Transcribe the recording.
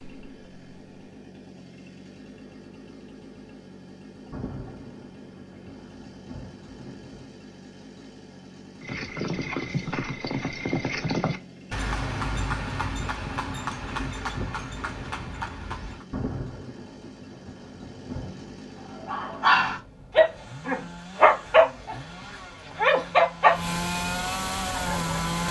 (no speech)